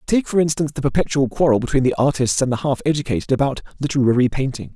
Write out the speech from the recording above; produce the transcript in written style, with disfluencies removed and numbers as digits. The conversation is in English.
Take, for instance, the perpetual quarrel between the artists and the half-educated about literary painting.